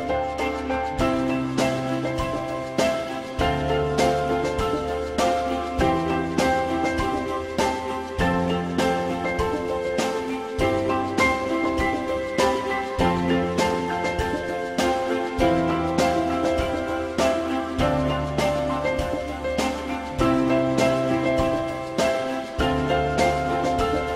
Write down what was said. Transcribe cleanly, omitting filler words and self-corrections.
(no speech)